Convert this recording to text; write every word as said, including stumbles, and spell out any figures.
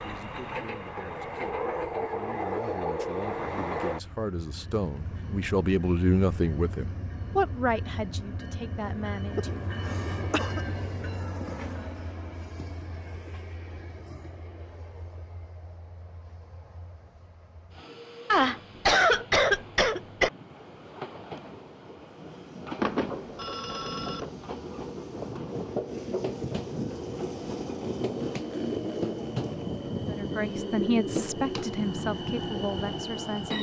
As hard as a stone, we shall be able to do nothing with him. What right had you to take that man into Ah! Better grace than he had suspected himself capable of exercising.